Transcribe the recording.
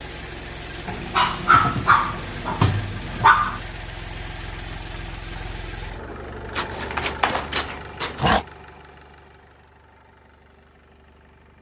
(no speech)